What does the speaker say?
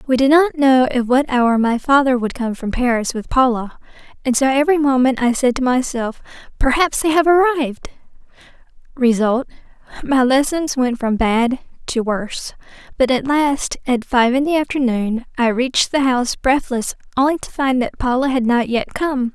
We did not know at what hour my father would come from Paris with Paula, and so every moment I said to myself, perhaps they have arrived. Result, my lessons went from bad to worse, but at last, at 5 in the afternoon, I reached the house breathless, only to find that Paula had not yet come.